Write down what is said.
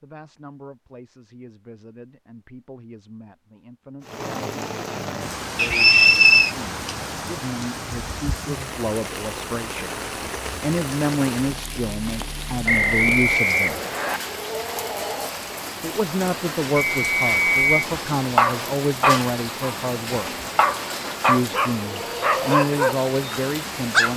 the vast number of places he has visited and people he has met, the infinite his ceaseless flow of illustration, and his memory and his skill make admirable use of them. It was not that the work was hard, for Russell Conwell has always been ready for hard work. He is genius, and it is always very simple